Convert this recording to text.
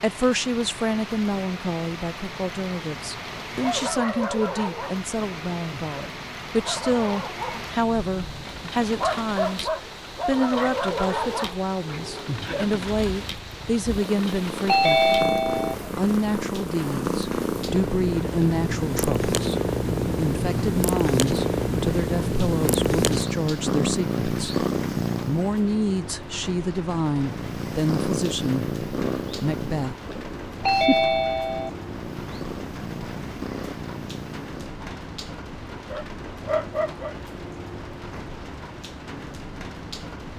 At first she was frantic and melancholy by quick alternatives. Then she sunk into a deep and settled melancholy, which still, however, has at times been interrupted by fits of wildness, and of late these have again been frequent. Unnatural deeds do breed unnatural troubles. Infected minds to their deaf pillows will discharge their secrets. More needs she the divine than the physician. Macbeth.